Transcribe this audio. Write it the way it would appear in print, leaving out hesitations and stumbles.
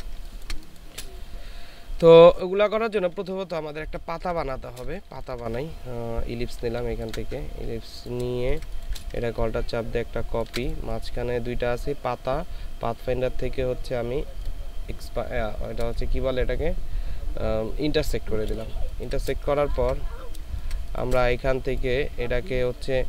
তো এগুলা করার জন্য প্রথমত আমাদের একটা পাতা বানাতে হবে। পাতা বানাই, ইলিপস নিলাম এখান থেকে, ইলিপস নিয়ে এটা কলটা চাপ দিয়ে একটা কপি, মাঝখানে দুইটা আছে পাতা, পাথফাইন্ডার থেকে হচ্ছে আমি এটা হচ্ছে কি বলে এটাকে ইন্টারসেক্ট করে দিলাম। ইন্টারসেক্ট করার পর আমরা এখান থেকে এটাকে হচ্ছে